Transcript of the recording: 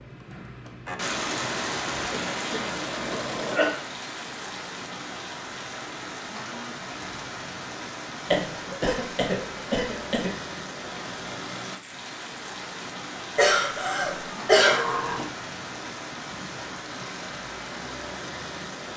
(no speech)